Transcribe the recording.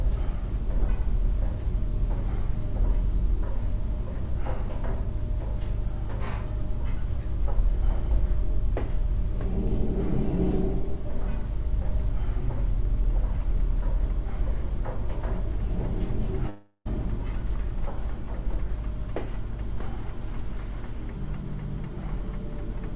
(no speech)